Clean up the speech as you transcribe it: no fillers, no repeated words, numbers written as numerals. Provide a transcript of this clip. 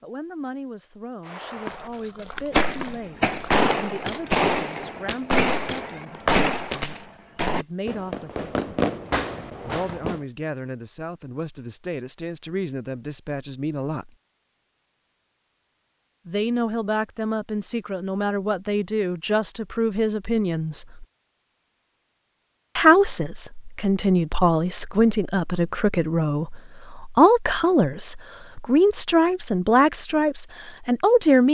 but when the money was thrown, she was always a bit too late, and the other children, scrambling and scuffling, had made off with it. With all the armies gathering in the south and west of the state, it stands to reason that them dispatches mean a lot. They know he'll back them up in secret no matter what they do, just to prove his opinions. Houses, continued Polly, squinting up at a crooked row. All colors, green stripes and black stripes, and oh dear me,